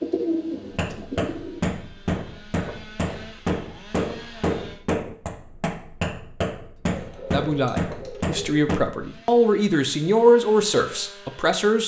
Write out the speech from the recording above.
Labulai. History of property. All were either seigneurs or serfs, oppressors